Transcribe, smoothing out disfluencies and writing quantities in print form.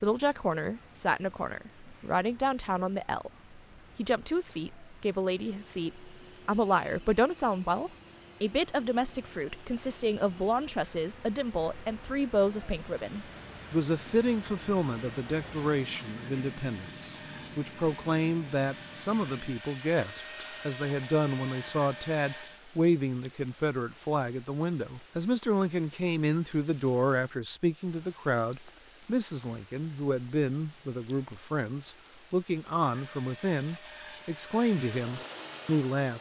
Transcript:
Little Jack Horner sat in a corner, riding downtown on the L. He jumped to his feet, gave a lady his seat. I'm a liar, but don't it sound well? A bit of domestic fruit consisting of blonde tresses, a dimple, and 3 bows of pink ribbon. It was a fitting fulfillment of the Declaration of Independence, which proclaimed that some of the people gasped, as they had done when they saw Tad waving the Confederate flag at the window. As Mr. Lincoln came in through the door after speaking to the crowd, Mrs. Lincoln, who had been, with a group of friends, looking on from within, exclaimed to him. He laughed